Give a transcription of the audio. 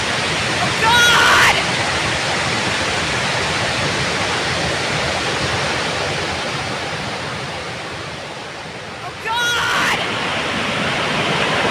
(no speech)